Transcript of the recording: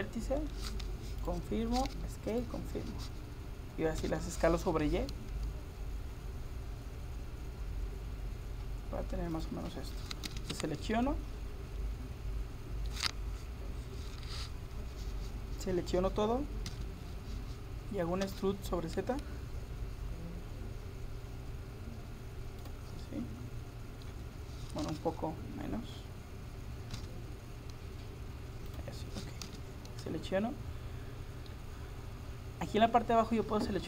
vértice, confirmo, escape, confirmo. Y ahora sí las escalo sobre Y. Va a tener más o menos esto. Selecciono todo y hago un extrude sobre Z. ¿Sí? Bueno, un poco menos. Eso, okay. Selecciono. Aquí en la parte de abajo yo puedo seleccionar